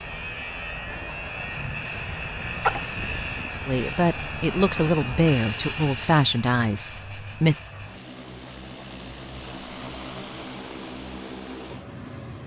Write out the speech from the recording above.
But it looks a little bare to old-fashioned eyes. Miss